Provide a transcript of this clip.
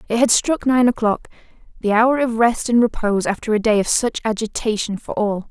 It had struck 9 o'clock, the hour of rest and repose after a day of such agitation for all.